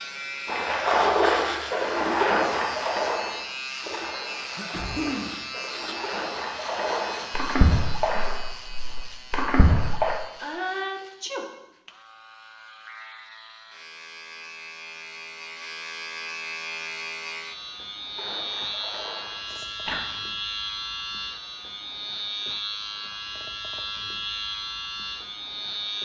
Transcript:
Achoo!